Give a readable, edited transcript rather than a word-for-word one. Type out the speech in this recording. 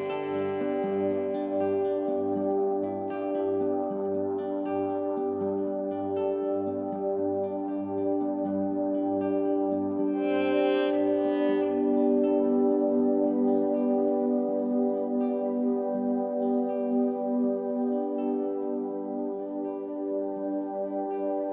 (no speech)